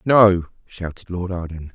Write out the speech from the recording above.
No, shouted Lord Arden.